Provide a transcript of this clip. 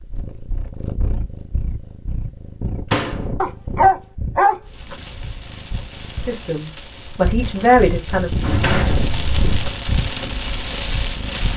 system, but each varied its